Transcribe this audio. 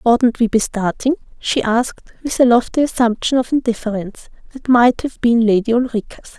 "Oughtn't we be starting?" she asked, with a lofty assumption of indifference that might have been Lady Ulrica's.